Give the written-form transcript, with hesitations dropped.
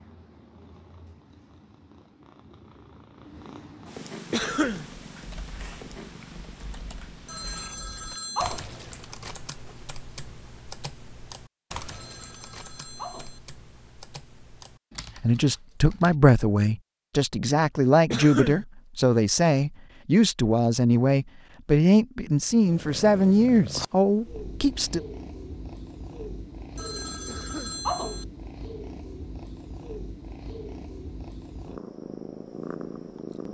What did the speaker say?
And it just took my breath away. Just exactly like Jupiter, so they say. Used to was, anyway. But he ain't been seen for 7 years. Oh, keep still.